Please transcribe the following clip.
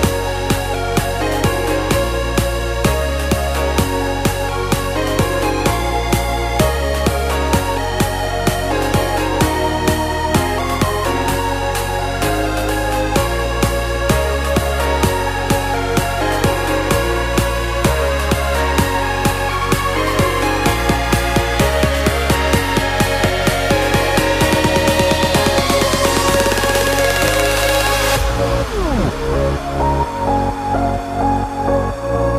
(no speech)